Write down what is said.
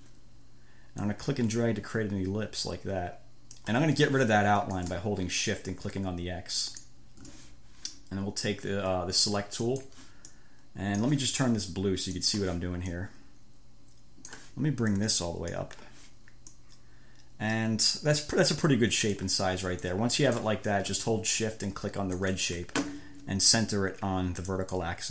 I'm going to click and drag to create an ellipse like that. And I'm going to get rid of that outline by holding Shift and clicking on the X. And then we'll take the select tool. And let me just turn this blue so you can see what I'm doing here. Let me bring this all the way up. And that's a pretty good shape and size right there. Once you have it like that, just hold Shift and click on the red shape and center it on the vertical axis.